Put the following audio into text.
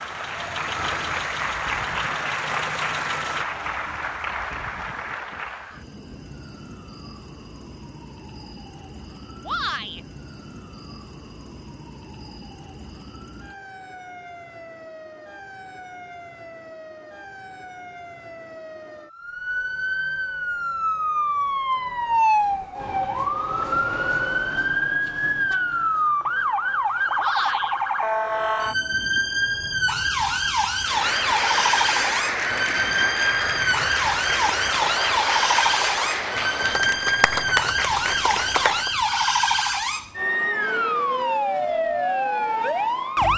(no speech)